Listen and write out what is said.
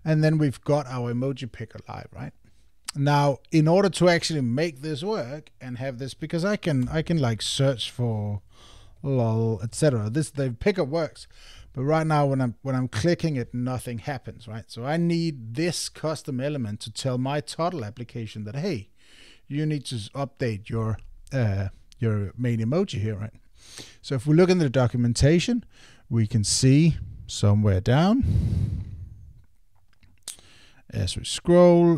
And then we've got our emoji picker live, right? Now, in order to actually make this work and have this, because I can like search for lol, etc. The picker works, but right now when I'm clicking it, nothing happens, right? So I need this custom element to tell my Toddle application that, hey, you need to update your main emoji here, right? So if we look in the documentation, we can see somewhere down as we scroll,